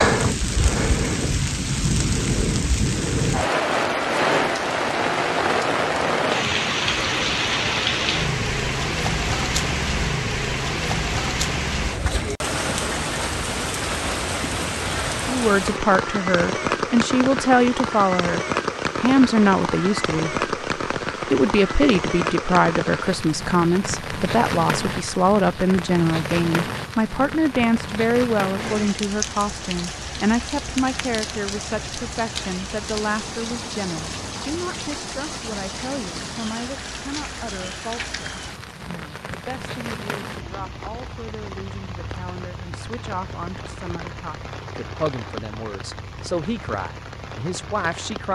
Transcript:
Words apart to her, and she will tell you to follow her. Hams are not what they used to be. It would be a pity to be deprived of her Christmas comments, but that loss would be swallowed up in the general gain. My partner danced very well according to her costume, and I kept my character with such perfection that the laughter was generous. Do not mistrust what I tell you, for my lips cannot utter a falsehood. The best thing to do is to drop all further allusion to the calendar and switch off onto some other topic. Quit hugging for them words. So he cried, and his wife, she cried.